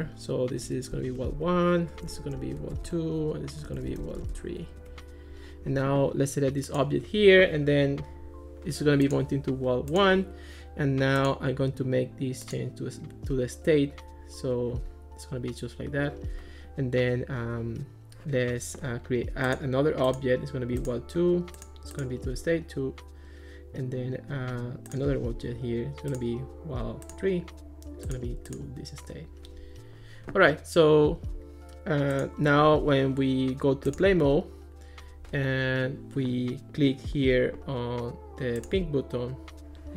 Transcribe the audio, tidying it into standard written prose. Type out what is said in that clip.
So this is going to be wall 1, this is going to be wall 2, and this is going to be wall 3. And now let's select this object here, and then this is going to be pointing to wall 1. And now I'm going to make this change to the state. So it's going to be just like that. And then let's add another object. It's going to be wall 2. It's going to be to state 2. And then another object here. It's going to be wall 3. It's going to be to this state. All right. So now when we go to play mode and we click here on the pink button,